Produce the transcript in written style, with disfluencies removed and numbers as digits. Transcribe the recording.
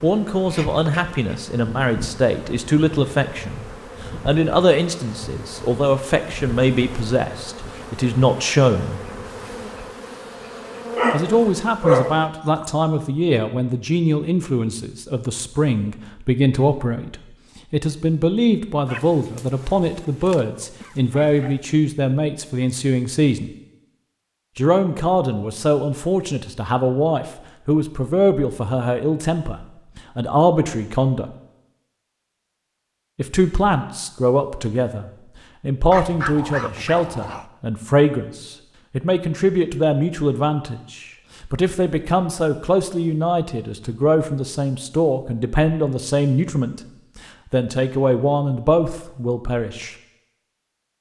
One cause of unhappiness in a married state is too little affection, and in other instances, although affection may be possessed, it is not shown. As it always happens about that time of the year when the genial influences of the spring begin to operate, it has been believed by the vulgar that upon it the birds invariably choose their mates for the ensuing season. Jerome Cardan was so unfortunate as to have a wife who was proverbial for her ill temper and arbitrary conduct. If two plants grow up together, imparting to each other shelter and fragrance, it may contribute to their mutual advantage. But if they become so closely united as to grow from the same stalk and depend on the same nutriment, then take away one and both will perish.